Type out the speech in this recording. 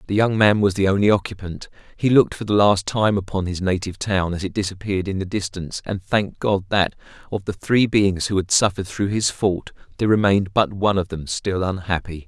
The young man was the only occupant. He looked for the last time upon his native town as it disappeared in the distance, and thanked God that, of the 3 beings who had suffered through his fault, there remained but one of them still unhappy.